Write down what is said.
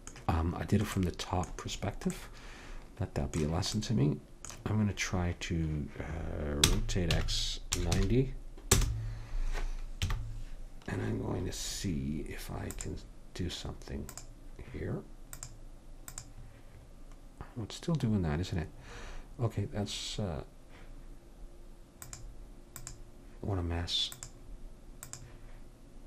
I did it from the top perspective. Let that be a lesson to me. I'm going to try to rotate X 90. And I'm going to see if I can do something here. Oh, it's still doing that, isn't it? Okay, that's... what a mess.